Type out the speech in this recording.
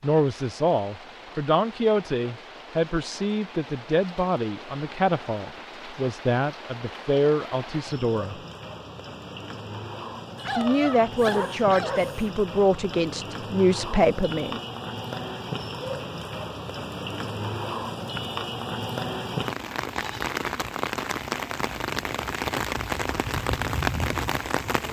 Nor was this all, for Don Quixote had perceived that the dead body on the catafalque was that of the fair Altisidora. He knew that was a charge that people brought against newspapermen.